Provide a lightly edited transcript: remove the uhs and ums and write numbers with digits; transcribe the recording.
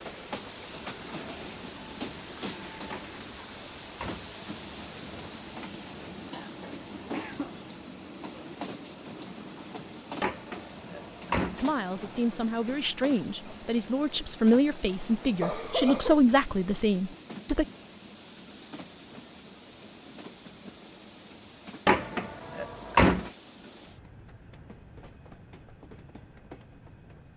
To Myles it seemed somehow very strange that his lordship's familiar face and figure should look so exactly the same.